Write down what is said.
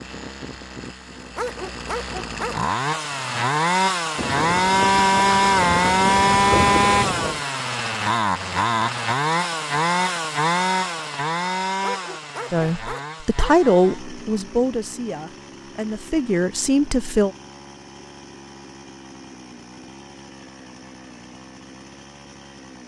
The title was Boadicea, and the figure seemed to fill